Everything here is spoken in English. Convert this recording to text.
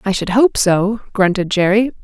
"I should hope so," grunted Jerry,